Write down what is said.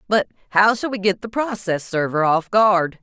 But how shall we get the process server off guard?